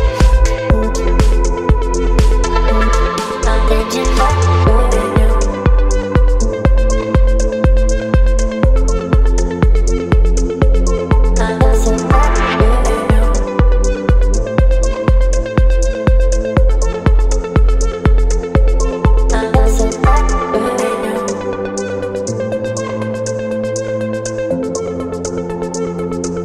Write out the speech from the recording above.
(no speech)